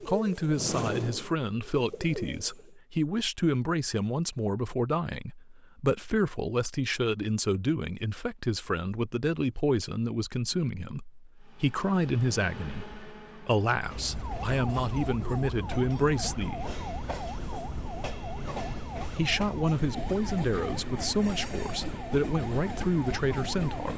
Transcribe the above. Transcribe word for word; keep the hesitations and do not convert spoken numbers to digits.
Calling to his side his friend Philoctetes, he wished to embrace him once more before dying, but fearful lest he should in so doing infect his friend with the deadly poison that was consuming him, he cried in his agony, "Alas! I am not even permitted to embrace thee." He shot one of his poisoned arrows with so much force that it went right through the traitor Centaur,